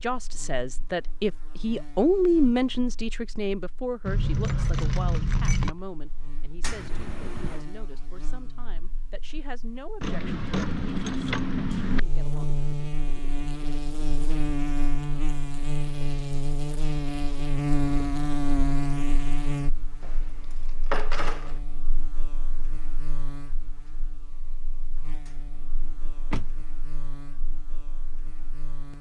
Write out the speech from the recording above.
Jost says that if he only mentions Dietrich's name before her, she looks like a wild cat in a moment, and he says to her he has noticed for some time that she has no objection to it. Get along.